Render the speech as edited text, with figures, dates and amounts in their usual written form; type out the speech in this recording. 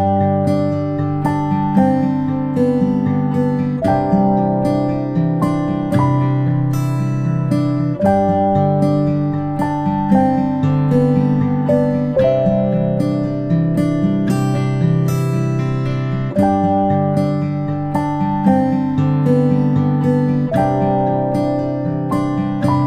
(no speech)